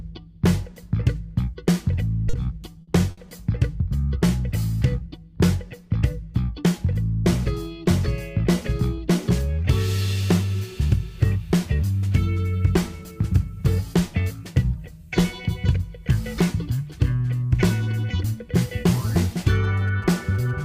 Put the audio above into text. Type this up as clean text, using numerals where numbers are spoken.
(no speech)